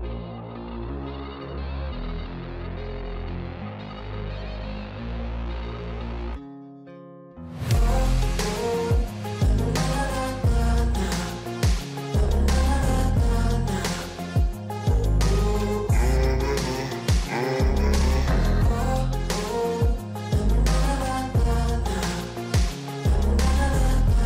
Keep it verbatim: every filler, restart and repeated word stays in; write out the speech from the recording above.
(no speech)